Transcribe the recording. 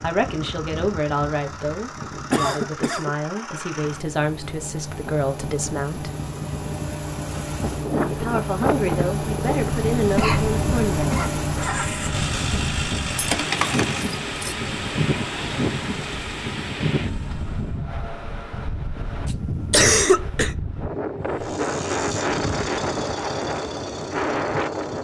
I reckon she'll get over it all right, though, he added with a smile as he raised his arms to assist the girl to dismount. You're powerful hungry, though. You'd better put in another can of cornbread.